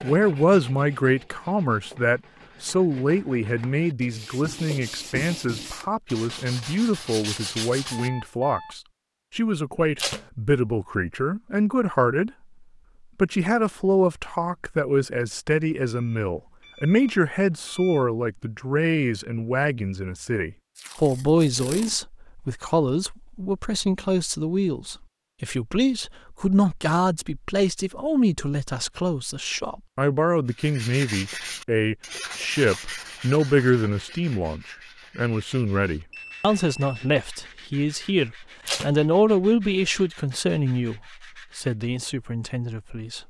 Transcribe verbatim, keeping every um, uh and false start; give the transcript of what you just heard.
Where was my great commerce that so lately had made these glistening expanses populous and beautiful with its white-winged flocks? She was a quite biddable creature, and good-hearted, but she had a flow of talk that was as steady as a mill, and made your head soar like the drays and wagons in a city. Four boyzoys, with collars, were pressing close to the wheels. "If you please, could not guards be placed if only to let us close the shop?" I borrowed the King's Navy, a ship no bigger than a steam launch, and was soon ready. "Hans has not left. He is here, and an order will be issued concerning you," said the superintendent of police.